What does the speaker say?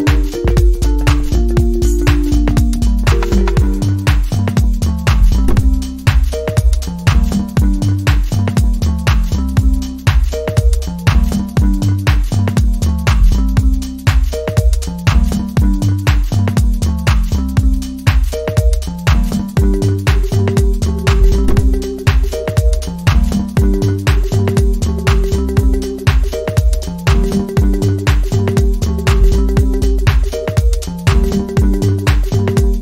(no speech)